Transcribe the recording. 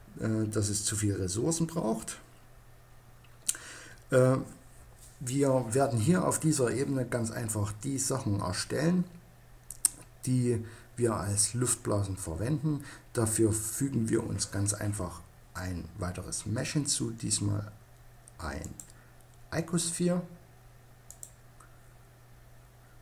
dass es zu viele Ressourcen braucht. Wir werden hier auf dieser Ebene ganz einfach die Sachen erstellen, die wir als Luftblasen verwenden. Dafür fügen wir uns ganz einfach ein weiteres Mesh hinzu, diesmal ein Icosphere.